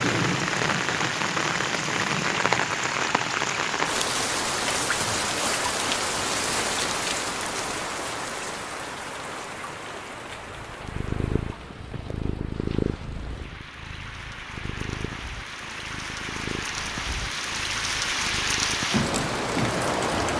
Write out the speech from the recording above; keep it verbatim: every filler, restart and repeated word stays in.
(no speech)